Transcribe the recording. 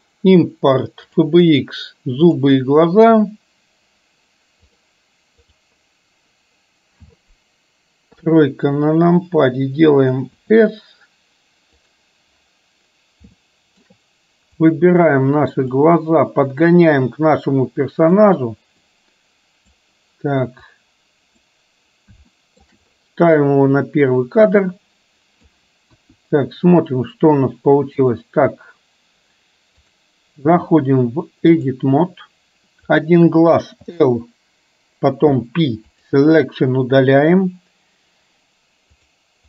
Импорт FBX зубы и глаза. Тройка на нампаде, делаем S. Выбираем наши глаза, подгоняем к нашему персонажу. Так. Ставим его на первый кадр. Так, смотрим, что у нас получилось. Так. Заходим в Edit Mode. Один глаз L, потом P. Selection удаляем.